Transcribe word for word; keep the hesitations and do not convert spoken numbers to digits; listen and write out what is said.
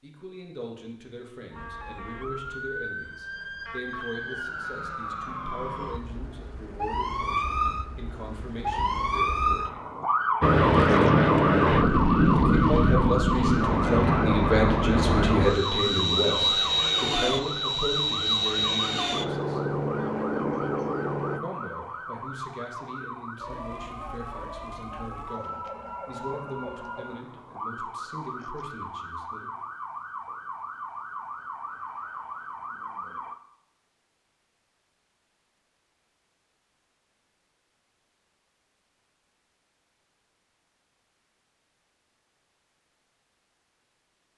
Equally indulgent to their friends and rigorous to their enemies, they employed with success these two powerful engines of reward and punishment in confirmation of their authority. The king might have less reason to exult in the advantages which he had obtained in the West. The Parliament proposed to him very numerous choices. Cromwell, by whose sagacity and intimidation Fairfax was entirely governed, is one of the most eminent and most singular personages that